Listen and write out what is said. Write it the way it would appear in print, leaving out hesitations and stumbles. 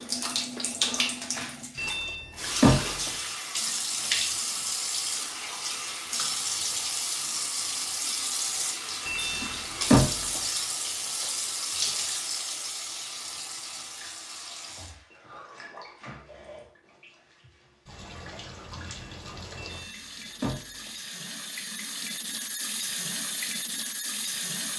(no speech)